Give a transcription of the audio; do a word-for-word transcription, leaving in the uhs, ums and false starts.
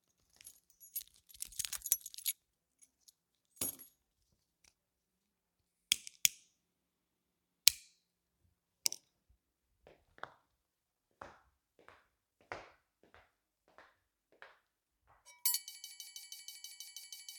(no speech)